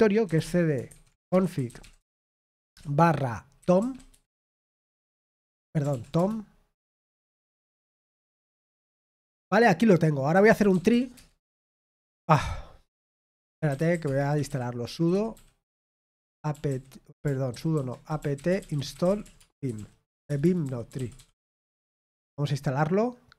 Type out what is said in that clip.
directorio que es cd config /tom, tom. Vale, aquí lo tengo. Ahora voy a hacer un tree. Espérate que voy a instalarlo. Sudo apt, sudo no, apt install vim. Vim no, tree. Vamos a instalarlo.